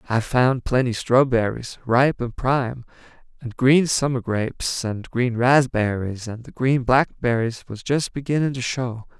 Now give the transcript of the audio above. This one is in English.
I found plenty strawberries, ripe and prime, and green summer grapes, and green raspberries, and the green blackberries was just beginning to show.